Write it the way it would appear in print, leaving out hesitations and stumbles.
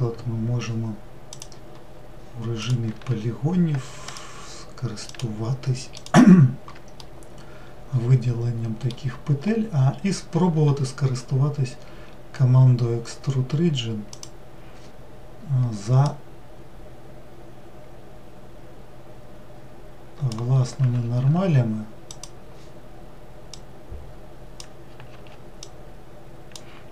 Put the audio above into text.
Тут ми можемо у режимі полігонів скористуватись виділенням таких петель, і спробувати скористуватись командою Extrude Region за власними нормалями.